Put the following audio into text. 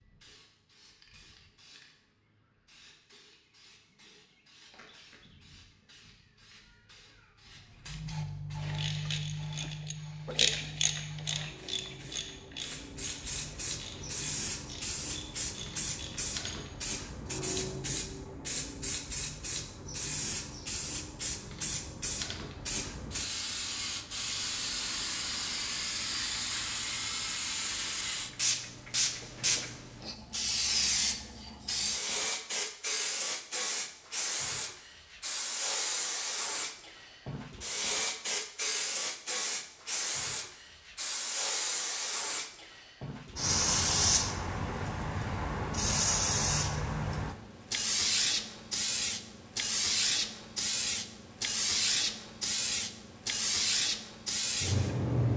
(no speech)